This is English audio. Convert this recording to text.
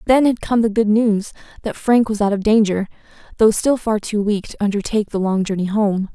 Then had come the good news that Frank was out of danger, though still far too weak to undertake the long journey home.